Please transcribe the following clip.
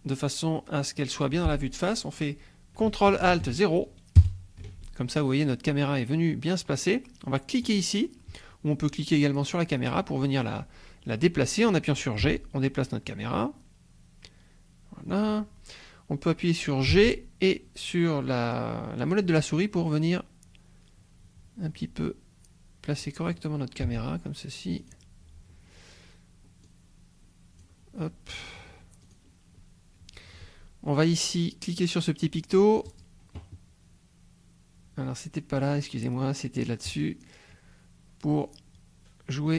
de façon à ce qu'elle soit bien dans la vue de face. On fait CTRL-ALT-0. Comme ça, vous voyez, notre caméra est venue bien se placer. On va cliquer ici, ou on peut cliquer également sur la caméra pour venir la déplacer. En appuyant sur G, on déplace notre caméra. Voilà. On peut appuyer sur G et sur la molette de la souris pour venir un petit peu placer correctement notre caméra, comme ceci. Hop. On va ici cliquer sur ce petit picto. Alors c'était pas là, excusez-moi, c'était là-dessus pour jouer